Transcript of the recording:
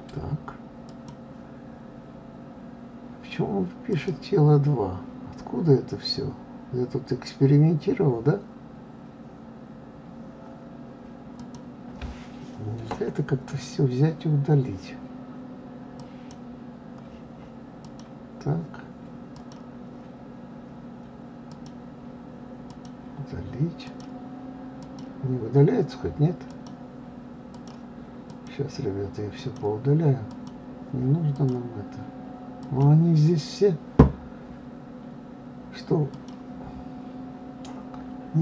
Так. Почему он пишет тело 2? Откуда это все? Я тут экспериментировал, да? Нельзя это как-то все взять и удалить. Так. Удалить. Не удаляется хоть, нет? Сейчас, ребята, я все поудаляю. Не нужно нам это. Но они здесь все. Что?